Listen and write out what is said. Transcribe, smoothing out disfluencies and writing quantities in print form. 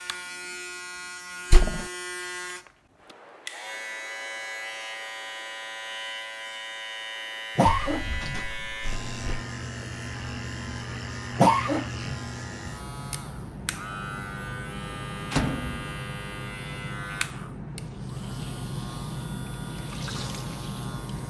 (no speech)